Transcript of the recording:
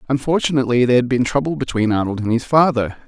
Unfortunately, there had been trouble between Arnold and his father,